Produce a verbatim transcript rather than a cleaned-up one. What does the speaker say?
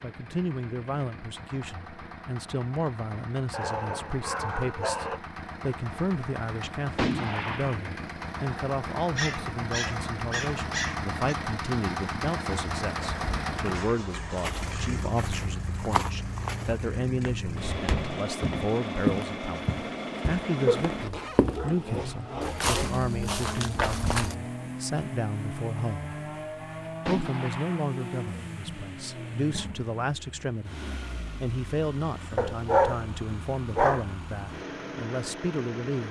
by continuing their violent persecution and still more violent menaces against priests and papists. They confirmed the Irish Catholics in their rebellion and cut off all hopes of indulgence and toleration. The fight continued with doubtful success, till word was brought to the chief officers of the Cornish that their ammunition was spent with less than four barrels of powder. After this victory, Newcastle, with an army of fifteen thousand men, sat down before Hull. Otham was no longer governing this place, reduced to the last extremity, and he failed not from time to time to inform the Parliament that, unless speedily relieved,